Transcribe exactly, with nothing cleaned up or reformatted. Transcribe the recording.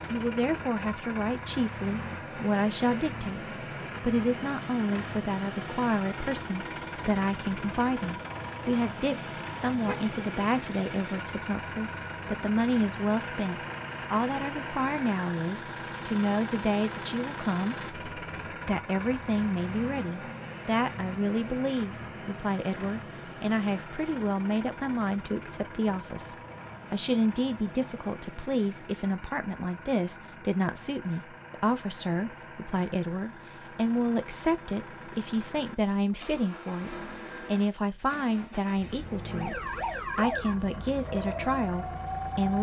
You will therefore have to write chiefly what I shall dictate, but it is not only for that I require a person that I can confide in. We have dipped somewhat into the bag today, Edward," said Humphrey, "but the money is well spent. All that I require now is, to know the day that you will come, that everything may be ready." "That I really believe," replied Edward, "and I have pretty well made up my mind to accept the office. I should indeed be difficult to please if an apartment like this did not suit me." "Offer, sir," replied Edward, "and will accept it if you think that I am fitting for it, and if I find that I am equal to it. I can but give it a trial, and